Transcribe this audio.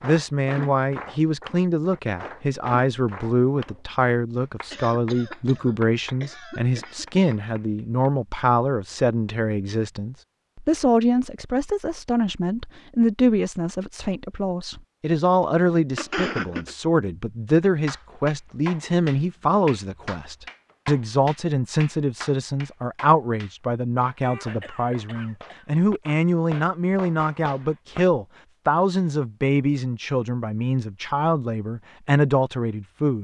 This man, why, he was clean to look at. His eyes were blue with the tired look of scholarly lucubrations, and his skin had the normal pallor of sedentary existence. This audience expressed its astonishment in the dubiousness of its faint applause. It is all utterly despicable and sordid, but thither his quest leads him, and he follows the quest. His exalted and sensitive citizens are outraged by the knockouts of the prize ring, and who annually not merely knock out, but kill thousands of babies and children by means of child labor and adulterated food.